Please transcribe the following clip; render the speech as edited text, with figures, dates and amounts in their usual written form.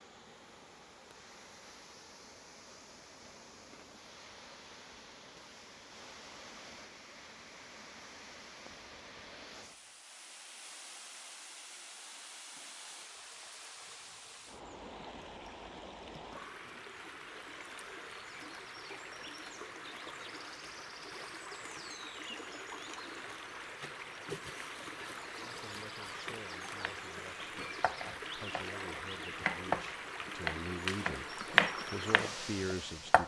Fears of